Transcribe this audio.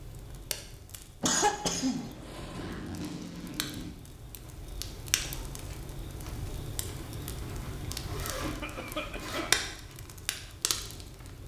(no speech)